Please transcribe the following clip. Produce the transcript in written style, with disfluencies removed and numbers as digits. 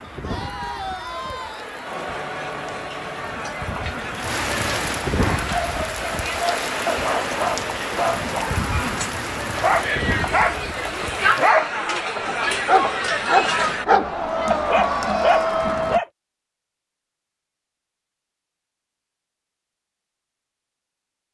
(no speech)